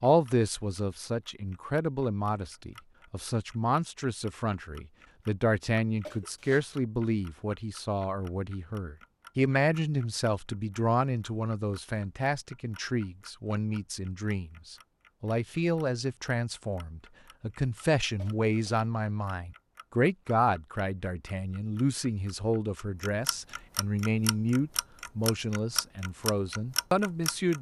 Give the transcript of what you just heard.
All this was of such incredible immodesty, of such monstrous effrontery, that D'Artagnan could scarcely believe what he saw or what he heard. He imagined himself to be drawn into one of those fantastic intrigues one meets in dreams. Well, I feel as if transformed. A confession weighs on my mind. "Great God!" cried D'Artagnan, loosing his hold of her dress and remaining mute, motionless, and frozen. "Son of Monsieur